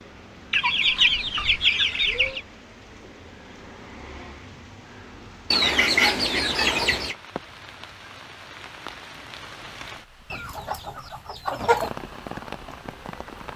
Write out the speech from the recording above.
(no speech)